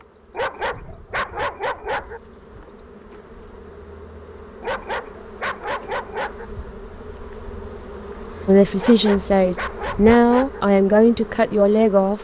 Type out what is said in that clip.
When the physician says, "Now I am going to cut your leg off,"